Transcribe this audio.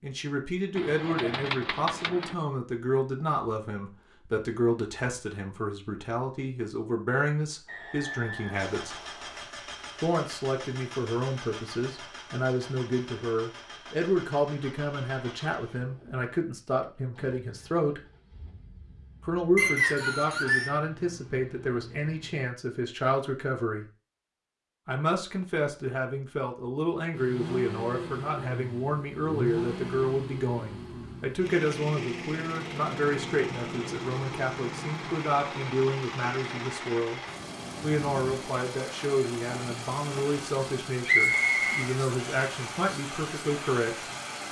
and she repeated to Edward in every possible tone that the girl did not love him, that the girl detested him for his brutality, his overbearingness, his drinking habits. Florence selected me for her own purposes, and I was no good to her. Edward called me to come and have a chat with him, and I couldn't stop him cutting his throat. Colonel Rufford said the doctor did not anticipate that there was any chance of his child's recovery. I must confess to having felt a little angry with Leonora for not having warned me earlier that the girl would be going. I took it as one of the queer, not very straight methods that Roman Catholics seem to adopt in dealing with matters of this world. Leonora replied that showed he had an abominably selfish nature, even though his actions might be perfectly correct.